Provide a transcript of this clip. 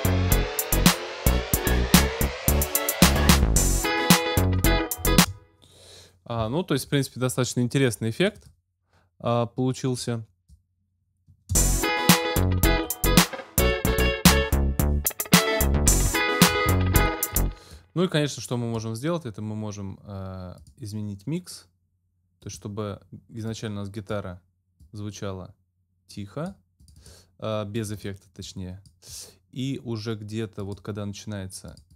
Ну, то есть, в принципе, достаточно интересный эффект получился. Ну и, конечно, что мы можем сделать, это мы можем изменить микс, то есть, чтобы изначально у нас гитара звучала тихо, без эффекта точнее, и уже где-то вот когда начинается